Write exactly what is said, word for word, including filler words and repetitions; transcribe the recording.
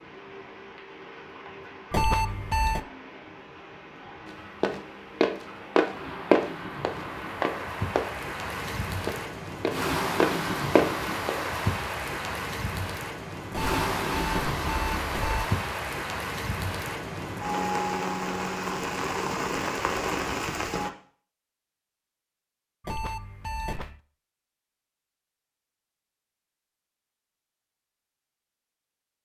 (no speech)